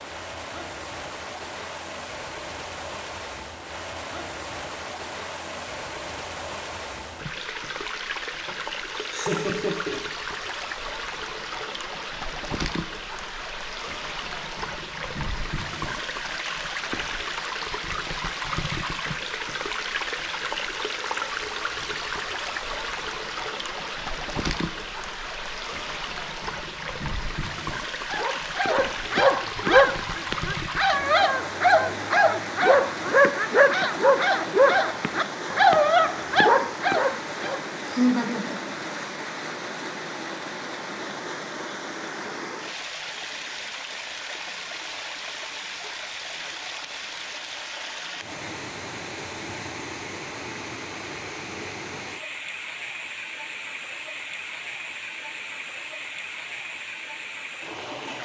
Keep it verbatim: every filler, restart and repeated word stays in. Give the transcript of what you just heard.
(no speech)